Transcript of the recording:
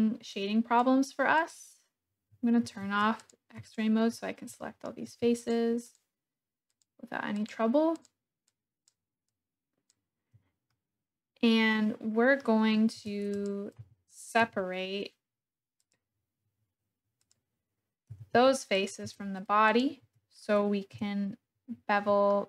shading problems for us. I'm going to turn off X-ray mode so I can select all these faces without any trouble. And we're going to separate those faces from the body so we can bevel